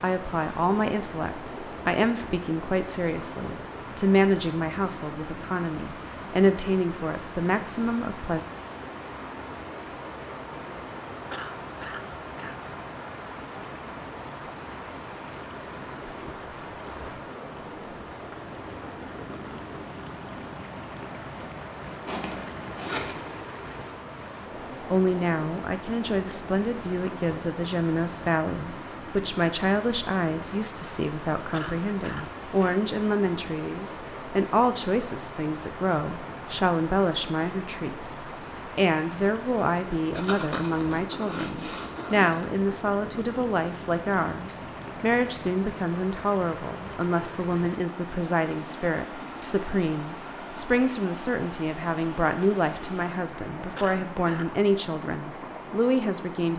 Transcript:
I apply all my intellect, I am speaking quite seriously, to managing my household with economy and obtaining for it the maximum of pleasure. Only now I can enjoy the splendid view it gives of the Gemenos Valley, which my childish eyes used to see without comprehending. Orange and lemon trees, and all choicest things that grow, shall embellish my retreat, and there will I be a mother among my children. Now, in the solitude of a life like ours, marriage soon becomes intolerable unless the woman is the presiding spirit. Supreme springs from the certainty of having brought new life to my husband before I have borne him any children. Louis has regained